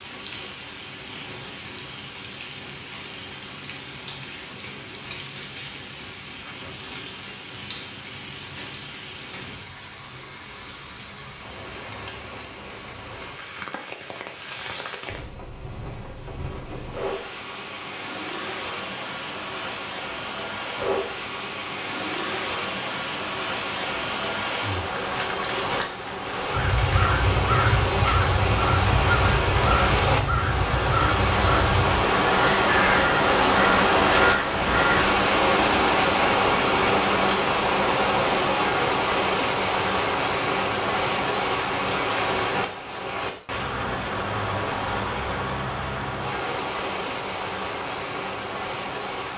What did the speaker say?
(no speech)